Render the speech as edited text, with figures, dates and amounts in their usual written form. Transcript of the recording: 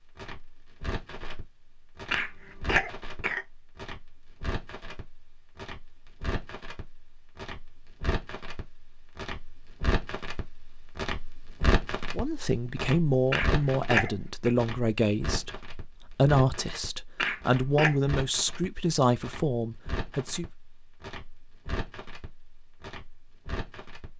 One thing became more and more evident the longer I gazed. An artist, and one with a most scrupulous eye for form, had